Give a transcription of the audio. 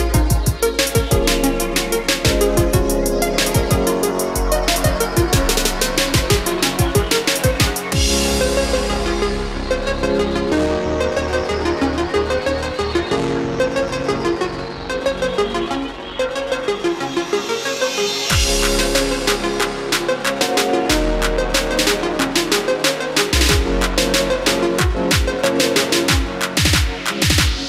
(no speech)